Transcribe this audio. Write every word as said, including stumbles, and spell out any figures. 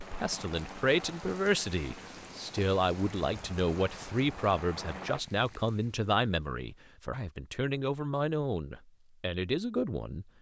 pestilent freight and perversity. Still, I would like to know what three proverbs have just now come into thy memory, for I have been turning over mine own, and it is a good one.